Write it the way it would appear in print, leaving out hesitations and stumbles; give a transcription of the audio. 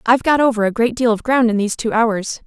I've got over a great deal of ground in these 2 hours.